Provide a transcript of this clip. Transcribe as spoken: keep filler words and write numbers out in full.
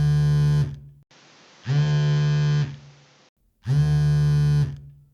(no speech)